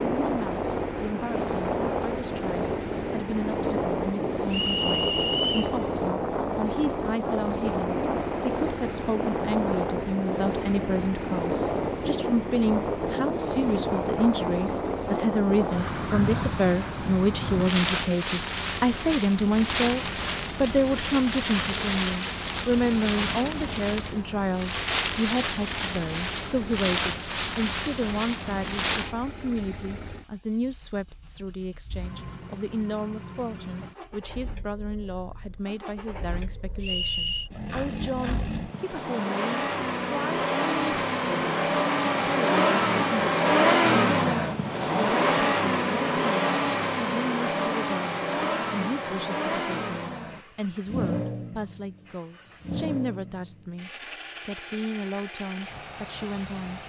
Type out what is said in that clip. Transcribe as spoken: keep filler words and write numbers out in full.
Everyone announced the embarrassment caused by this trial had been an obstacle in Mister Thornton's way, and often, on his high fellow Higgins, he could have spoken angrily to him without any present cause, just from feeling how serious was the injury that had arisen from this affair in which he was implicated. I say them to myself, but there would come differently from you, remembering all the cares and trials you had had to bear. So he waited, and stood on one side with profound humility as the news swept through the exchange of the enormous fortune which his brother-in-law had made by his daring speculation. "Oh, John, keep up your name. Try and miss it." And his wishes to fulfill, and his word passed like gold. "Shame never touched me," said he in a low tone, but she went on.